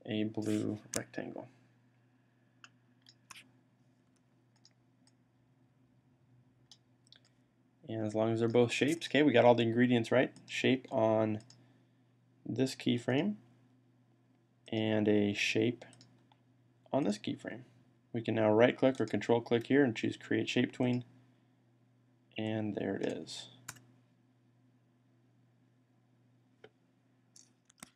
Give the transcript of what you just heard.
a blue rectangle. And as long as they're both shapes, okay, we got all the ingredients right. Shape on this keyframe and a shape on this keyframe. We can now right click or control click here and choose create shape tween, and there it is.